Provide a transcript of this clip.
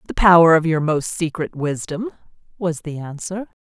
"The power of your most secret wisdom," was the answer.